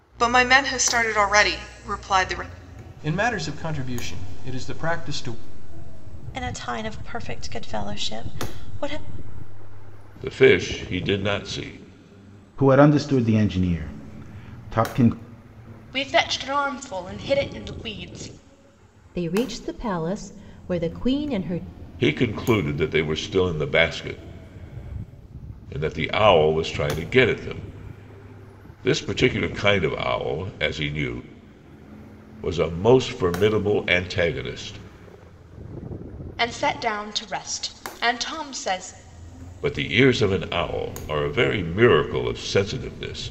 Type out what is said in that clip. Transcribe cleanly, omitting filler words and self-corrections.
"But my men have started already," replied the In matters of contribution, it is the practice to in a tine of perfect good fellowship. The fish he did not see. Who had understood the engineer. Topkin. We fetched an armful and hid it in the weeds. They reached the palace where the queen and her... He concluded that they were still in the basket, and that the owl was trying to get at them. This particular kind of owl, as he knew, was a most formidable antagonist. And sat down to rest. And Tom says... But the ears of an owl are a very miracle of sensitiveness.